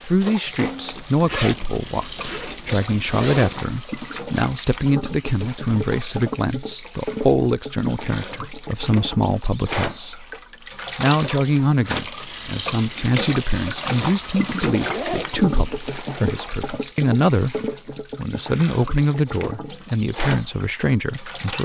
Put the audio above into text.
Through these streets Noah Claypole walked, dragging Charlotte after him, now stepping into the kennel to embrace at a glance the whole external character of some small public house, now jogging on again, as some fancied appearance induced him to believe it too public for his purpose. Another, when the sudden opening of the door and the appearance of a stranger interrupted